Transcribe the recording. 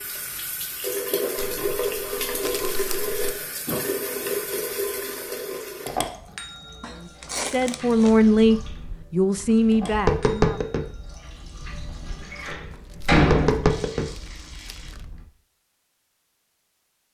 Said forlornly, "You'll see me back."